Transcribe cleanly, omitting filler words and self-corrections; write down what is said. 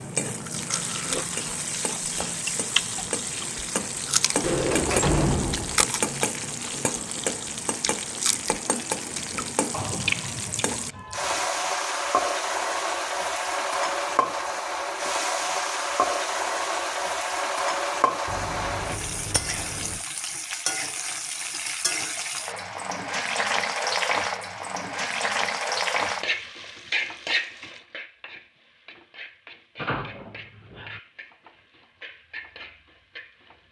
(no speech)